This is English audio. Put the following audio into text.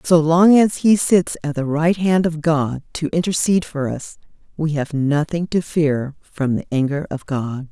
So long as he sits at the right hand of God to intercede for us, we have nothing to fear from the anger of God.